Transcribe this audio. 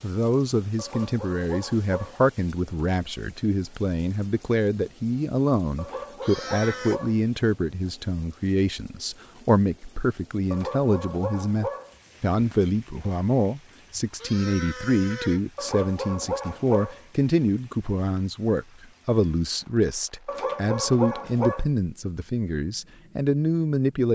Those of his contemporaries who have hearkened with rapture to his playing have declared that he alone could adequately interpret his tone creations, or make perfectly intelligible his method. Jean Philippe Rameau, 1683 to 1764, continued Couperin's work of a loose wrist, absolute independence of the fingers, and a new manipulation